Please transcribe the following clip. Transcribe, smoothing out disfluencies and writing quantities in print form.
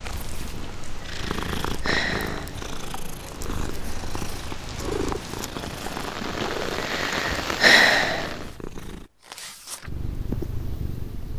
(no speech)